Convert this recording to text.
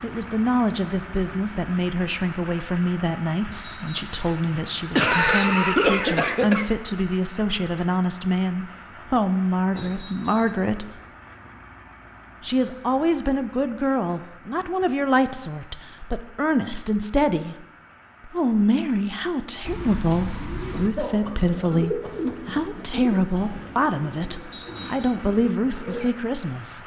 It was the knowledge of this business that made her shrink away from me that night, when she told me that she was a contaminated creature, unfit to be the associate of an honest man. Oh, Margaret, Margaret. She has always been a good girl, not one of your light sort, but earnest and steady. Oh, Mary, how terrible, Ruth said pitifully. How terrible. Bottom of it, I don't believe Ruth will see Christmas.